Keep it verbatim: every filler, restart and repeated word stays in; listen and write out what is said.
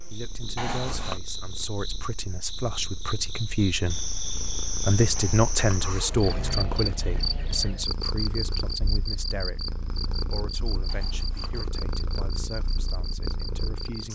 He looked into the girl's face and saw its prettiness flushed with pretty confusion, and this did not tend to restore his tranquillity, a sense of previous plotting with Miss Derrick, or at all events should be irritated by the circumstances into refusing